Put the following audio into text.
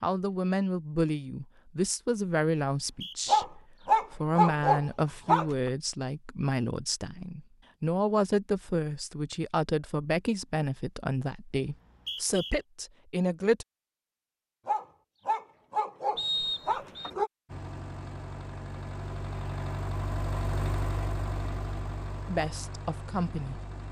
how the women will bully you. This was a very loud speech for a man of few words like my Lord Stein. Nor was it the first which he uttered for Becky's benefit on that day. Sir Pitt, in a glitter. Best of company.